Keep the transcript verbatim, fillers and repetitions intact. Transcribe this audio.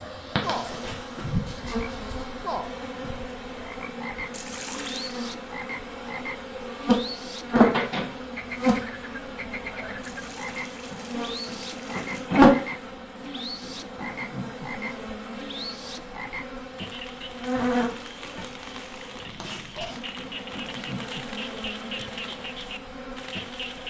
No, no.